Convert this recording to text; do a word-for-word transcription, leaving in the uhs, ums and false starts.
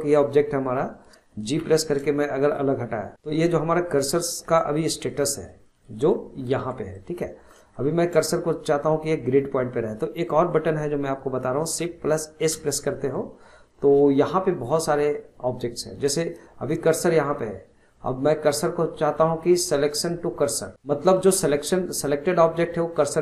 ये ऑब्जेक्ट हमारा जी प्रेस करके मैं अगर अलग हटाया तो ये जो हमारा कर्सर का अभी स्टेटस है जो यहाँ पे है, ठीक है। अभी मैं कर्सर को चाहता हूँ कि ये ग्रिड पॉइंट पे रहे, तो एक और बटन है जो मैं आपको बता रहा हूँ, शिफ्ट प्लस एस प्रेस करते हो तो यहाँ पे बहुत सारे ऑब्जेक्ट्स हैं। जैसे अभी कर्सर यहाँ पे है, अब मैं कर्सर को चाहता हूँ कि सिलेक्शन टू कर्सर, मतलब जो सिलेक्शन सेलेक्टेड ऑब्जेक्ट है वो कर्सर